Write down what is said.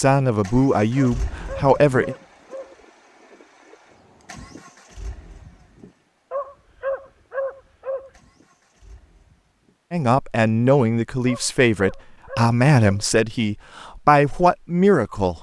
son of Abu Ayyub. However, up and knowing the Caliph's favorite, "Ah, madam," said he, "by what miracle